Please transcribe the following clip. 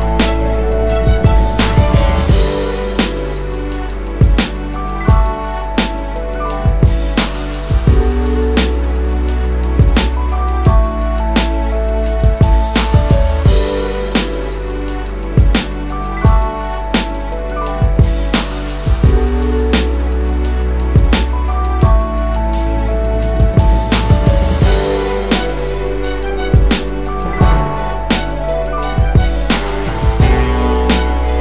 (no speech)